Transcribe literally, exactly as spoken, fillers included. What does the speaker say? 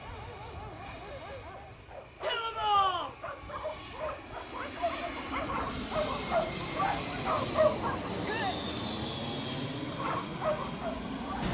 (no speech)